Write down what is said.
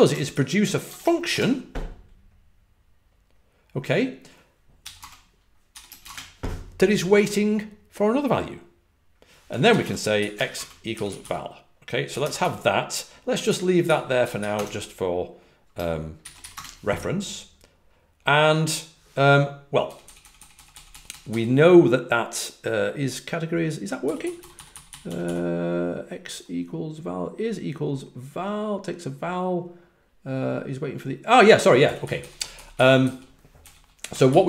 does is produce a function, okay, that is waiting for another value. And then we can say x equals val. Okay, so let's have that. Let's just leave that there for now, just for reference. And, well, we know that that is category. Is that working? X equals val is equals val, takes a val, is waiting for the, oh yeah, sorry, yeah, okay. So what